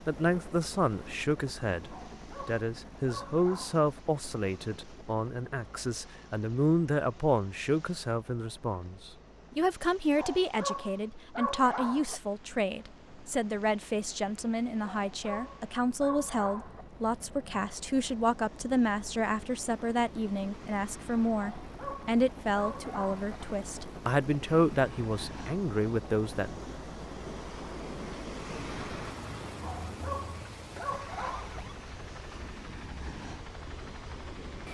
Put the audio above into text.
At length the sun shook his head. That is, his whole self oscillated on an axis, and the moon thereupon shook herself in response. "You have come here to be educated and taught a useful trade," said the red-faced gentleman in the high chair. A council was held. Lots were cast who should walk up to the master after supper that evening and ask for more, and it fell to Oliver Twist. I had been told that he was angry with those that